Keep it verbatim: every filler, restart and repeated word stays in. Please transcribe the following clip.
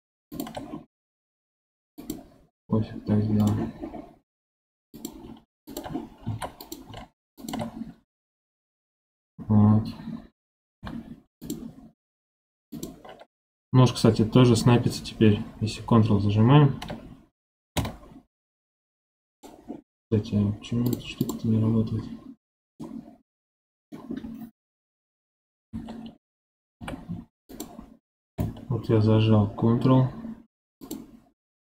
Пофиг, так сделаем. Вот. Нож, кстати, тоже снайпится теперь, если Ctrl зажимаем. Кстати, а почему эта штука-то не работает? Вот я зажал Ctrl.